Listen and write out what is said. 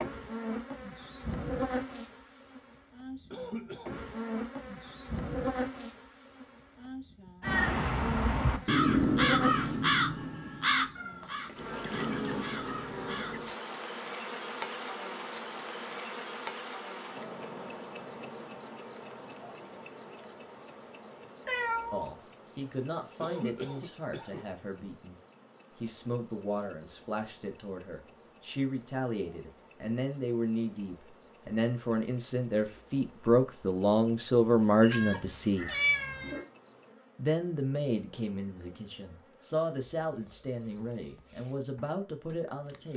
He could not find it in his heart to have her beaten. He smote the water and splashed it toward her. She retaliated, and then they were knee-deep, and then for an instant their feet broke the long silver margin of the sea. Then the maid came into the kitchen, saw the salad standing ready, and was about to put it on the table